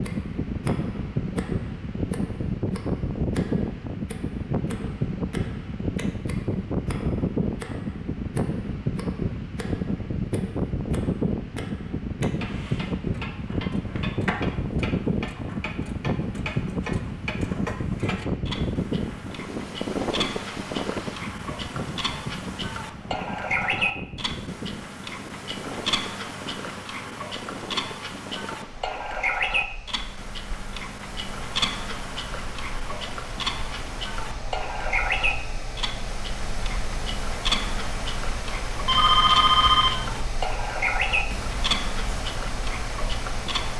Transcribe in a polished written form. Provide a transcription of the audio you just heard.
(no speech)